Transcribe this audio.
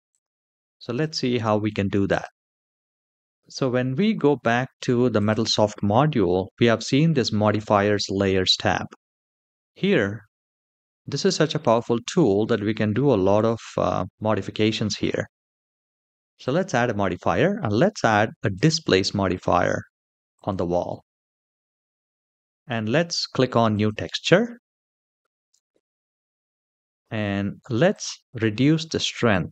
So let's see how we can do that. So when we go back to the MetalSoft module, we have seen this Modifiers Layers tab. Here, this is such a powerful tool that we can do a lot of modifications here. So let's add a modifier, and let's add a Displace modifier on the wall. And let's click on New Texture. And let's reduce the strength